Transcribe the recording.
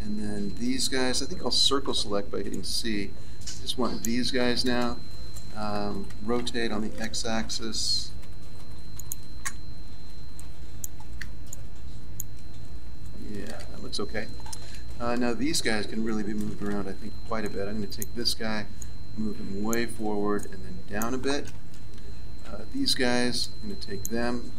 And then these guys, I think I'll circle select by hitting C. I just want these guys now. Rotate on the x-axis. Yeah, that looks okay. Now these guys can really be moved around, I think, quite a bit. I'm going to take this guy, move him way forward and then down a bit. These guys, I'm going to take them,